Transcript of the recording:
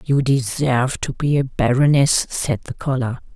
"You deserve to be a baroness," said the collar.